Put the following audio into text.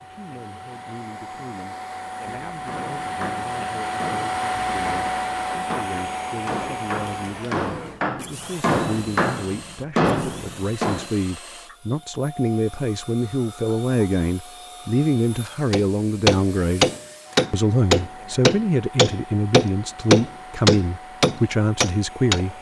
2 men held Mooney between them. Got the house. Going 7 miles in the ground. The horses moving heavily dashed up at racing speed, not slackening their pace when the hill fell away again, leaving them to hurry along the downgrade. He was alone, so when he had entered in obedience to the "come in," which answered his query,